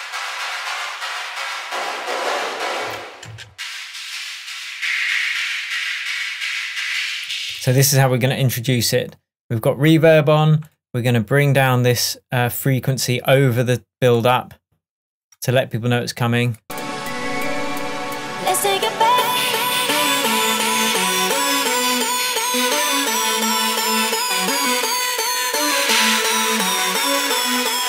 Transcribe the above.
So this is how we're going to introduce it. We've got reverb on. We're going to bring down this frequency over the build up to let people know it's coming. Let's take it back.